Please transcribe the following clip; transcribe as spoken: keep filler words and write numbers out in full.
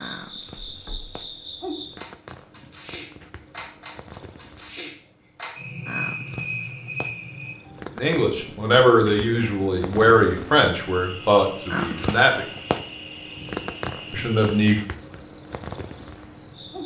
Um, um, English, whenever the usually wary French were thought to be um, snappy. Shouldn't have need